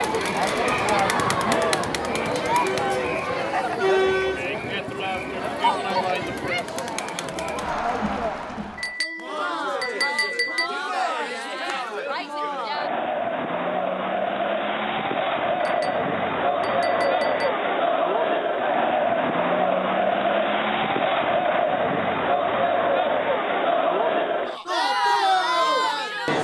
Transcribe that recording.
(no speech)